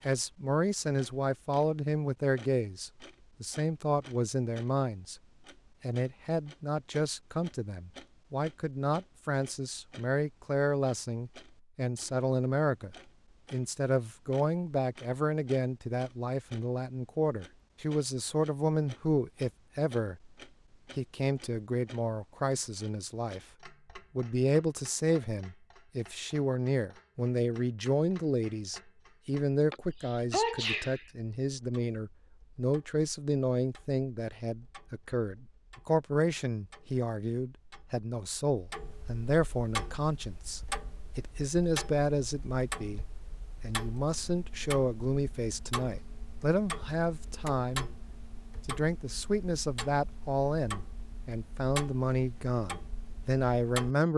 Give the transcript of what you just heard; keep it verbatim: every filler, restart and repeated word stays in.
As Maurice and his wife followed him with their gaze, the same thought was in their minds, and it had not just come to them. Why could not Francis marry Claire Lessing and settle in America, instead of going back ever and again to that life in the Latin Quarter? She was the sort of woman who, if ever he came to a great moral crisis in his life, would be able to save him if she were near. When they rejoined the ladies, even their quick eyes could detect in his demeanor no trace of the annoying thing that had occurred. The corporation, he argued, had no soul, and therefore no conscience. It isn't as bad as it might be, and you mustn't show a gloomy face tonight. Let him have time to drink the sweetness of that all in, and found the money gone. Then I remembered